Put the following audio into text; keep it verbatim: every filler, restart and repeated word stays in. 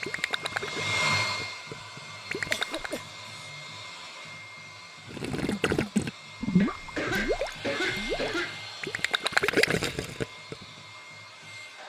(no speech)